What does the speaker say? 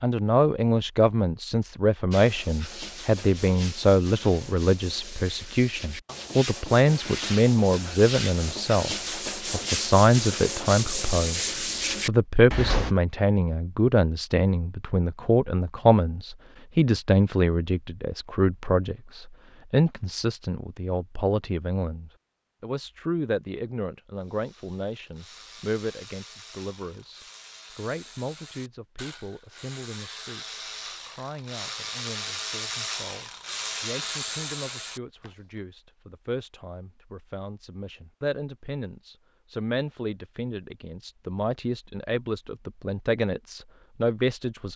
Under no English government since the Reformation had there been so little religious persecution. All the plans which men more observant than himself of the signs of that time proposed, for the purpose of maintaining a good understanding between the court and the commons, he disdainfully rejected as crude projects, inconsistent with the old polity of England. It was true that the ignorant and ungrateful nation murmured against its deliverers. Great multitudes of people assembled in the streets, crying out that England was bought and sold. The ancient kingdom of the Stuarts was reduced, for the first time, to profound submission. That independence, so manfully defended against the mightiest and ablest of the Plantagenets, no vestige was